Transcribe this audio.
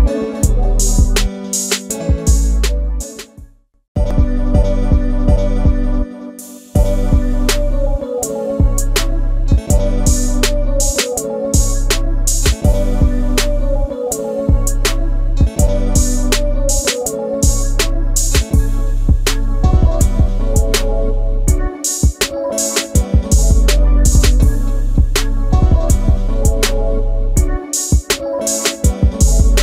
(no speech)